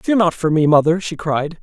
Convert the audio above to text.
"Fear not for me, mother," she cried.